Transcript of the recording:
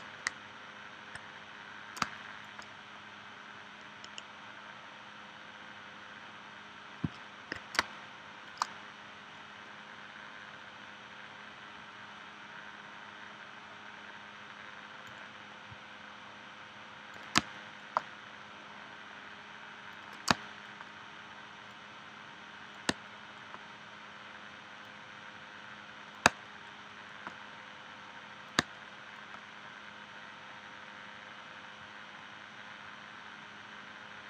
(no speech)